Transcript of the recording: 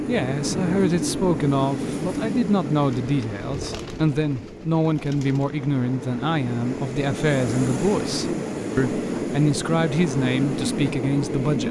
Yes, I heard it spoken of, but I did not know the details. And then, no one can be more ignorant than I am of the affairs in the Bourse. And inscribed his name to speak against the budget.